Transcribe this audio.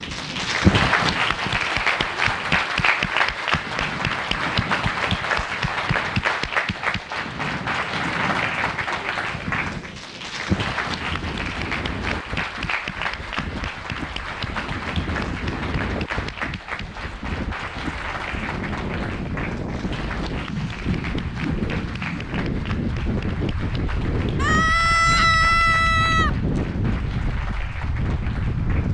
(no speech)